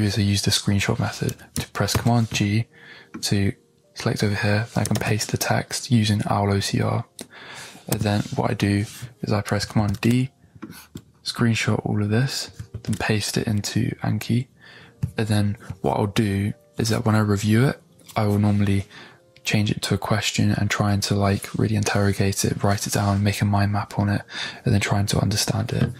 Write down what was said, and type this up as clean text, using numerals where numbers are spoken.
is I use the screenshot method to press Command G to select over here. I can paste the text using OwlOCR. And then what I do is I press Command D, screenshot all of this, then paste it into Anki. And then what I'll do is that when I review it, I will normally change it to a question and trying to like really interrogate it, write it down, make a mind map on it, and then trying to understand it.